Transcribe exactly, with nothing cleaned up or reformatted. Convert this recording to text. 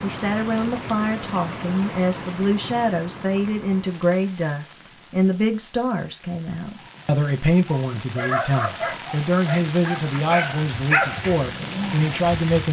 We sat around the fire talking as the blue shadows faded into gray dusk and the big stars came out. Rather a painful one to Barry tell me that during his visit to the Osbournes the week before, when he tried to make